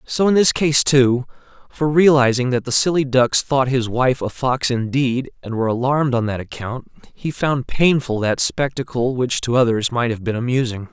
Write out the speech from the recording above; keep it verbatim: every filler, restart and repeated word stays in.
So in this case too, for realizing that the silly ducks thought his wife a fox indeed and were alarmed on that account, he found painful that spectacle which to others might have been amusing.